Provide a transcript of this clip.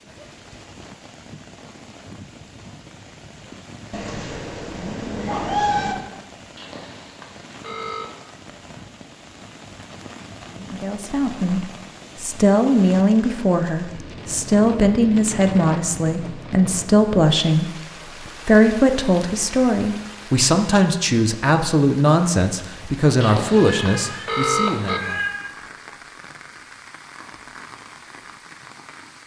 Abigail's fountain, still kneeling before her, still bending his head modestly, and still blushing, Fairyfoot told his story. We sometimes choose absolute nonsense because in our foolishness we see that.